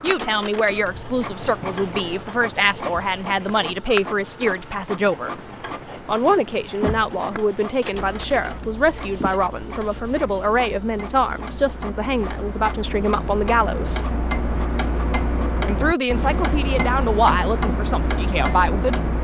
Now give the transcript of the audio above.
You tell me where your exclusive circles would be if the first Astor hadn't had the money to pay for his steerage passage over. On one occasion, an outlaw who had been taken by the sheriff was rescued by Robin from a formidable array of men-at-arms just as the hangman was about to string him up on the gallows. And threw the encyclopedia down to Y looking for something you can't buy with it.